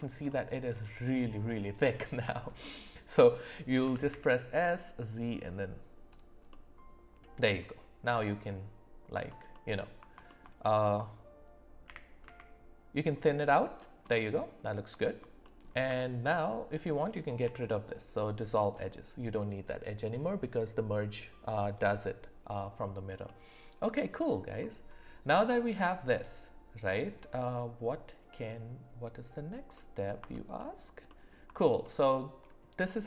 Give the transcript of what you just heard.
can see that it is really thick now. So you'll just press S, Z, and then there you go. Now you can, like, you know, you can thin it out. There you go. That looks good. And now if you want, you can get rid of this. So dissolve edges. You don't need that edge anymore because the merge does it from the middle. Okay, cool, guys. Now that we have this, right, what is the next step, you ask? Cool. So this is